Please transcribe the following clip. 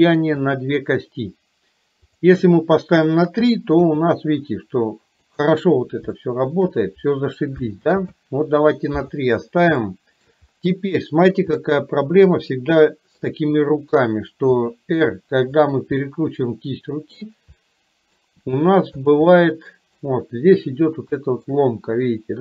на 2 кости. Если мы поставим на 3, то у нас, видите, что хорошо вот это все работает, все зашибись, да? Вот давайте на 3 оставим. Теперь, смотрите, какая проблема всегда с такими руками, что R, когда мы перекручиваем кисть руки, у нас бывает, вот здесь идет вот эта вот ломка, видите,